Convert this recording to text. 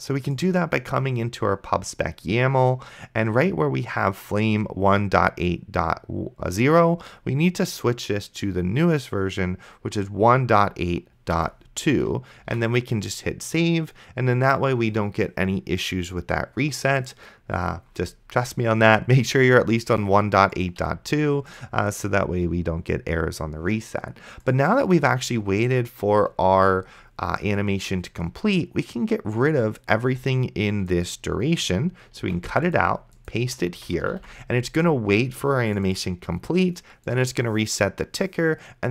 So we can do that by coming into our PubSpec YAML, and right where we have Flame 1.8.0, we need to switch this to the newest version, which is 1.8.2, and then we can just hit save, and then that way we don't get any issues with that reset. Just trust me on that. Make sure you're at least on 1.8.2 so that way we don't get errors on the reset. But now that we've actually waited for our animation to complete, we can get rid of everything in this duration. So we can cut it out, paste it here, and it's going to wait for our animation complete. Then it's going to reset the ticker, and